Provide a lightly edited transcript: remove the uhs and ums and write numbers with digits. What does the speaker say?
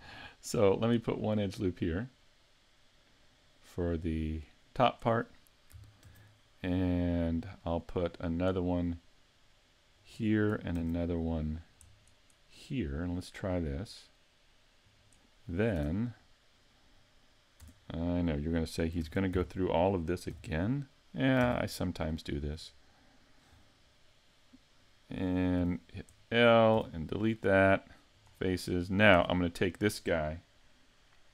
So let me put one edge loop here for the top part, and I'll put another one here and another one here, and let's try this. Then I know you're going to say he's going to go through all of this again. Yeah, I sometimes do this. And hit L and delete that. Faces. Now I'm going to take this guy